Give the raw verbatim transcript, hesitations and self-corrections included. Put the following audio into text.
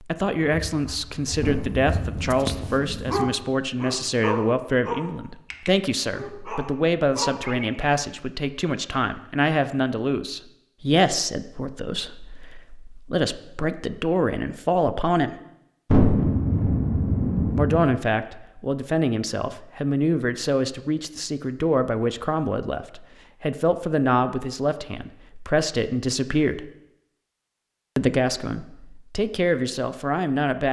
I thought your excellence considered the death of Charles the First as a misfortune necessary to the welfare of England. Thank you, sir, but the way by the subterranean passage would take too much time, and I have none to lose. Yes, said Porthos. Let us break the door in and fall upon him. Mordaunt, in fact, while defending himself, had maneuvered so as to reach the secret door by which Cromwell had left, had felt for the knob with his left hand, pressed it, and disappeared. Said the Gascon, "Take care of yourself, for I am not a bad